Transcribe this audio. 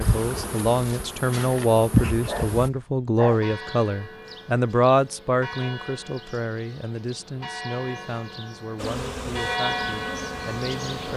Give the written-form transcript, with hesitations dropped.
along its terminal wall produced a wonderful glory of color, and the broad, sparkling crystal prairie and the distant snowy fountains were wonderfully attractive and made me